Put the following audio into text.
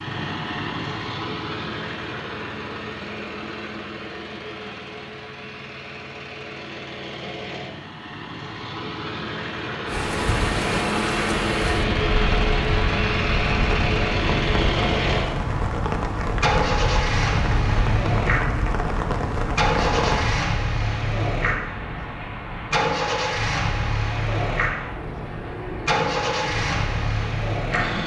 (no speech)